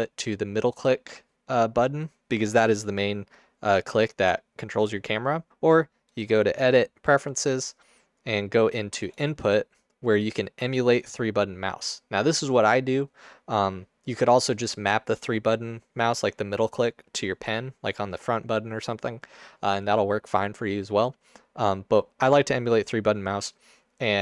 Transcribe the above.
to the middle click button, because that is the main click that controls your camera. Or you go to Edit, Preferences, and go into Input, where you can emulate 3-button mouse. Now this is what I do. You could also just map the 3-button mouse, like the middle click, to your pen, like on the front button or something, and that'll work fine for you as well. But I like to emulate 3-button mouse.